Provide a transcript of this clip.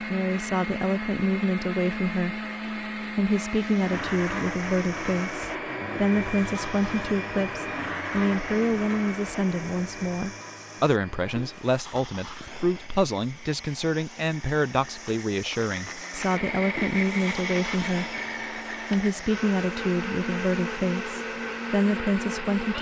Mary saw the eloquent movement away from her, and his speaking attitude with averted face. Then the princess went into eclipse, and the imperial woman was ascended once more. Other impressions, less ultimate, proved puzzling, disconcerting, and paradoxically reassuring. Saw the eloquent movement away from her, and his speaking attitude with averted face. Then the princess went into